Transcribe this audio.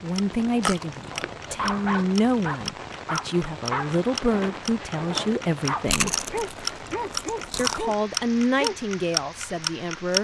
One thing I beg of you, tell no one that you have a little bird who tells you everything. You're called a nightingale, said the Emperor.